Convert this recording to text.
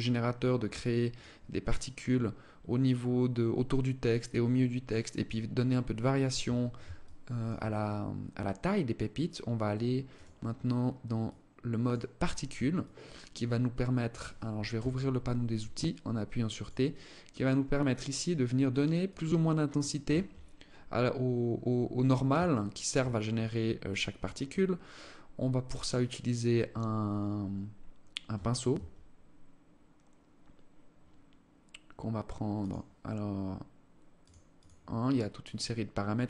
générateur de créer des particules autour du texte et au milieu du texte, et puis donner un peu de variation à la taille des pépites, on va aller maintenant dans le mode particules qui va nous permettre, alors je vais rouvrir le panneau des outils en appuyant sur T, qui va nous permettre ici de venir donner plus ou moins d'intensité au normal qui servent à générer chaque particule. On va pour ça utiliser un pinceau qu'on va prendre. Alors, il y a toute une série de paramètres